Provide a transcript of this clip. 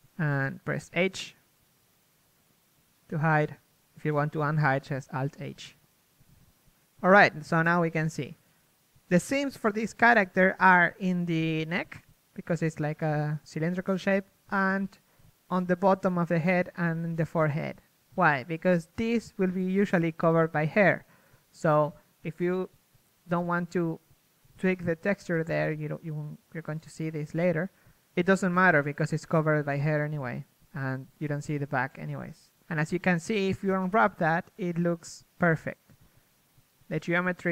and press H to hide. If you want to unhide, just Alt H. Alright, so now we can see the seams for this character are in the neck because it's like a cylindrical shape, and on the bottom of the head and in the forehead. Why? Because this will be usually covered by hair. So if you don't want to tweak the texture there, you're going to see this later. It doesn't matter because it's covered by hair anyway, and you don't see the back anyways. And as you can see, if you unwrap that, it looks perfect. The geometry